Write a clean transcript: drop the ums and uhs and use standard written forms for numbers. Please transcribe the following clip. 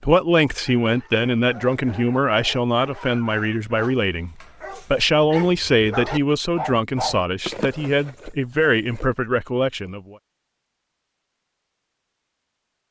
To what lengths he went then in that drunken humor I shall not offend my readers by relating, but shall only say that he was so drunk and sottish that he had a very imperfect recollection of what